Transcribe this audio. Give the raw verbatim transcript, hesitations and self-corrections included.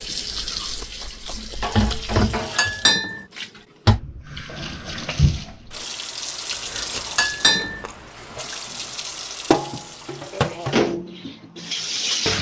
(no speech)